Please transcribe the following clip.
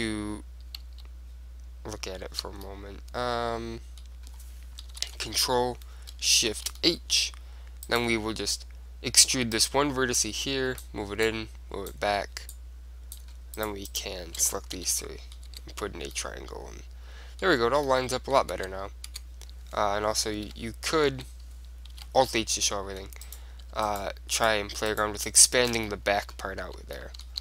to look at it for a moment. Control Shift H. Then we will just extrude this one vertex here, move it in, move it back. Then we can select these three and put in a triangle. And there we go. It all lines up a lot better now. And also you could Alt H to show everything. Try and play around with expanding the back part out there.